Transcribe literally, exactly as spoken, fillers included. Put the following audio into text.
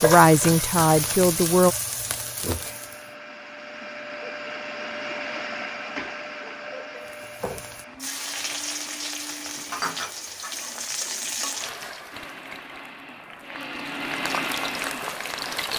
The rising tide filled the world.